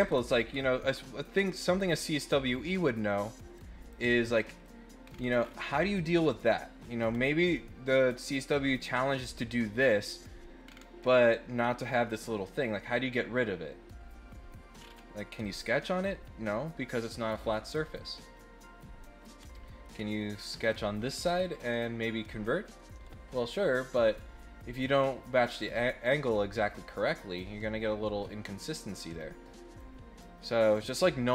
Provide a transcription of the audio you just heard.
It's like, you know, something a CSWE would know is like, you know, how do you deal with that? You know, maybe the CSW challenge is to do this, but not to have this little thing. Like, how do you get rid of it? Like, can you sketch on it? No, because it's not a flat surface. Can you sketch on this side and maybe convert? Well, sure, but if you don't batch the angle exactly correctly, you're gonna get a little inconsistency there. So it's just like